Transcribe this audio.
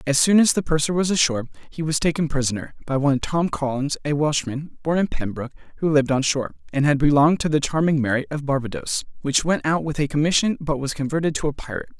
As soon as the purser was ashore, he was taken prisoner by one Tom Collins, a Welshman born in Pembroke, who lived on shore, and had belonged to the charming Mary of Barbados, which went out with a commission but was converted to a pirate.